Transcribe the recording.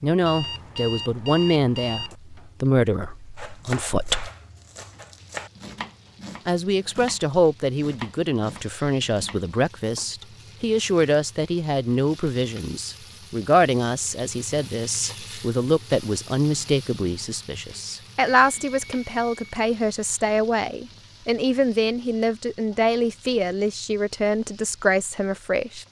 No, there was but one man there, the murderer, on foot. As we expressed a hope that he would be good enough to furnish us with a breakfast, he assured us that he had no provisions, regarding us, as he said this, with a look that was unmistakably suspicious. At last he was compelled to pay her to stay away, and even then he lived in daily fear lest she return to disgrace him afresh.